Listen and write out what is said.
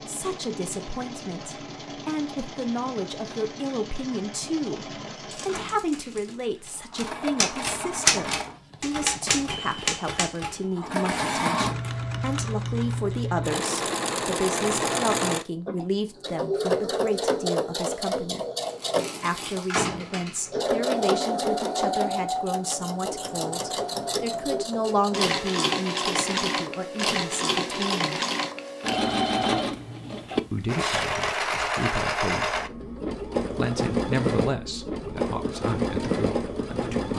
Such a disappointment, and with the knowledge of your ill opinion too, and having to relate such a thing of his sister. He was too happy, however, to need much attention, and luckily for the others, the business of love-making relieved them from a great deal of his company. After recent events, their relations with each other had grown somewhat cold. There could no longer be mutual sympathy or intimacy between them. Who did it? Glancing, nevertheless, with a hawk's eye at the girl and the two